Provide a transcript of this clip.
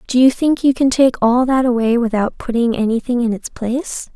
Do you think you can take all that away without putting anything in its place?